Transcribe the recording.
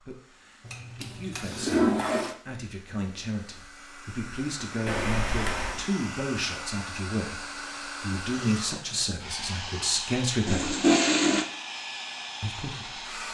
But if you fancy out of your kind charity, would be pleased to go and make your 2 bow shots out of your work, you would do me such a service as I could scarce regret.